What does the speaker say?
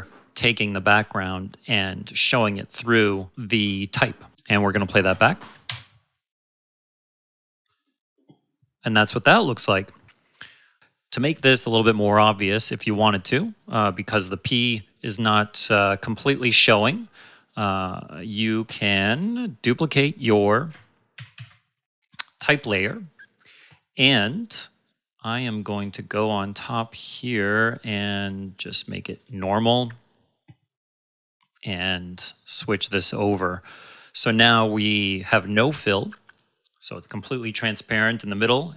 taking the background and showing it through the type. And we're going to play that back. And that's what that looks like. To make this a little bit more obvious, if you wanted to, because the P is not completely showing, you can duplicate your type layer. And I am going to go on top here and just make it normal and switch this over. So now we have no fill. So it's completely transparent in the middle.